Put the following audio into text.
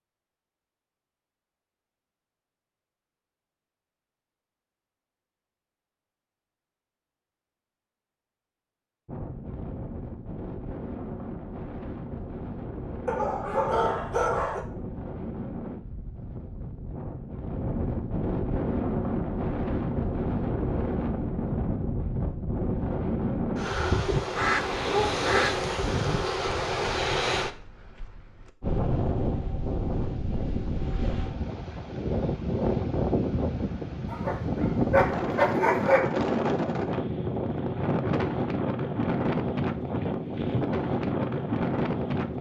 (no speech)